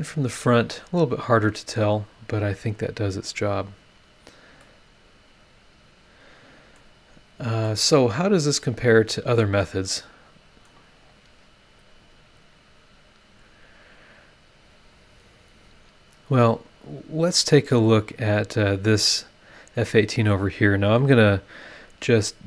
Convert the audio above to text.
From the front, a little bit harder to tell, but I think that does its job. So how does this compare to other methods? Well, let's take a look at this F18 over here. Now I'm going to just